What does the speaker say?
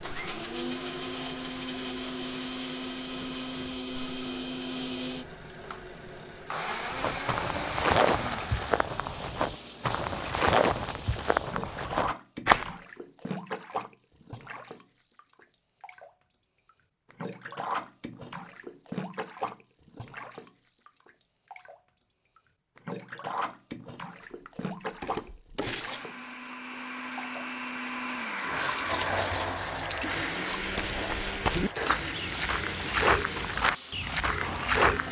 (no speech)